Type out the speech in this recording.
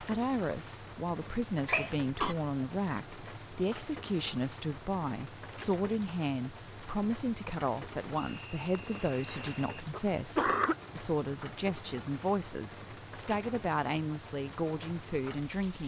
At Arras, while the prisoners were being torn on the rack, the executioner stood by, sword in hand, promising to cut off at once the heads of those who did not confess. Disorders of gestures and voices, staggered about aimlessly, gorging food and drinking.